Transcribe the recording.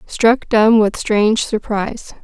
struck dumb with strange surprise.